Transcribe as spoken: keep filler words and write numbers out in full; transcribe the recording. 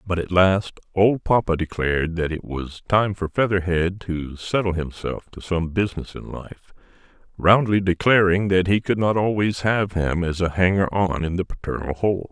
But at last old Papa declared that it was time for Featherhead to settle himself to some business in life, roundly declaring that he could not always have him as a hanger-on in the paternal hole.